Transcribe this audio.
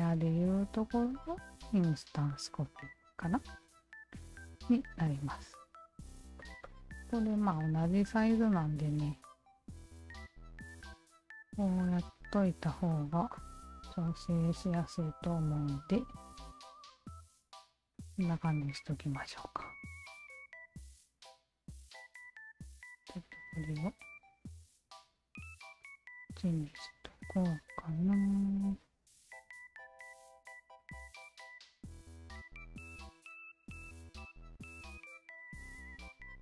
屋でいうところのインスタンスコピーかなになります。これ同じサイズなんでね、こうやっといた方が調整しやすいと思うんで、こんな感じにしときましょうか。ちょっとこれをこっちにしとこうかな。